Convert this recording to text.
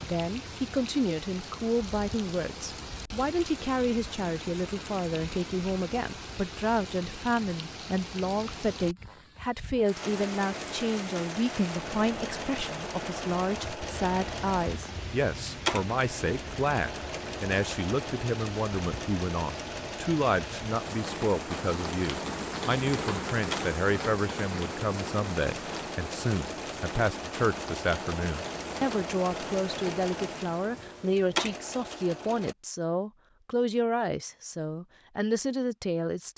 Then he continued in cool, biting words. Why didn't he carry his charity a little farther and take you home again? But drought and famine and long fatigue had failed even now to change or weaken the fine expression of his large, sad eyes. Yes, for my sake, glad. And as she looked at him in wonderment, he went on. 2 lives should not be spoilt because of you. I knew from Trench that Harry Feversham would come some day, and soon. I passed the church this afternoon. Never draw up close to a delicate flower, lay your cheek softly upon it, so, close your eyes, so, and listen to the tale it